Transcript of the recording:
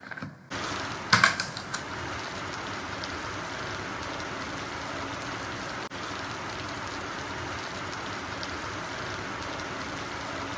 (no speech)